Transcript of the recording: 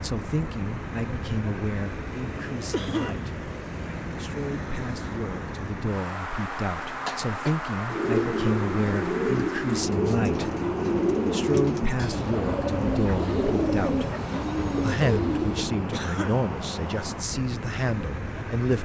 So thinking, I became aware of increasing light. Strode past York to the door and peeped out. So thinking, I became aware of increasing light. Strode past York to the door and peeped out. A hand, which seemed to her enormous, I just seized the handle and lifted